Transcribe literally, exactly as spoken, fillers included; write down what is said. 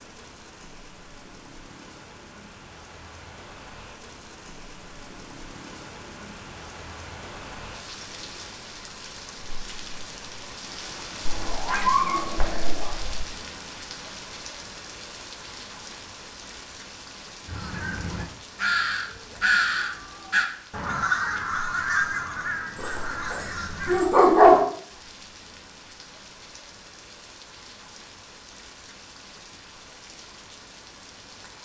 (no speech)